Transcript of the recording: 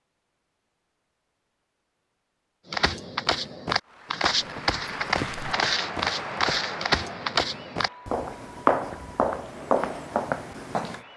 (no speech)